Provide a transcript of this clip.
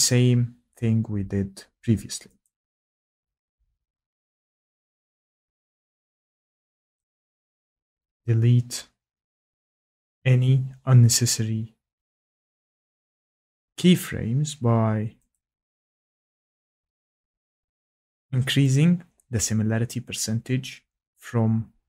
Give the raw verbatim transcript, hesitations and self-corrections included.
same thing we did previously. Delete any unnecessary keyframes by increasing the similarity percentage from